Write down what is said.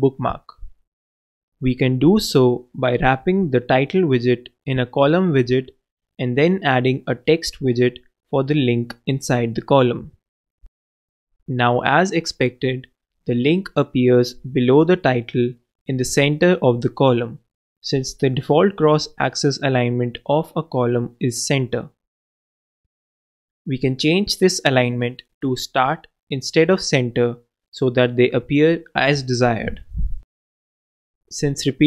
bookmark. We can do so by wrapping the title widget in a column widget and then adding a text widget for the link inside the column. Now, as expected, the link appears below the title in the center of the column, since the default cross-axis alignment of a column is center. We can change this alignment to start instead of center so that they appear as desired. Since repeating